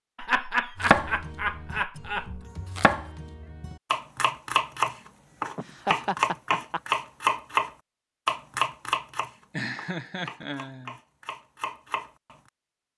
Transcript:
(no speech)